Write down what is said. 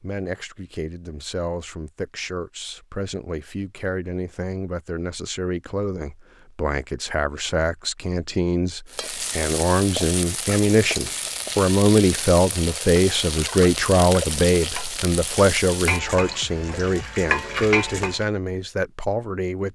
Men extricated themselves from thick shirts. Presently few carried anything but their necessary clothing, blankets, haversacks, canteens, and arms and ammunition. For a moment he felt in the face of his great trial like a babe, and the flesh over his heart seemed very thin. It goes to his enemies that poverty, which